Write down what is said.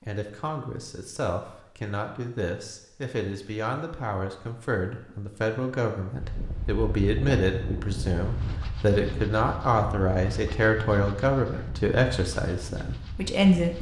And if Congress itself cannot do this, if it is beyond the powers conferred on the federal government, it will be admitted, we presume, that it could not authorize a territorial government to exercise them. Which ends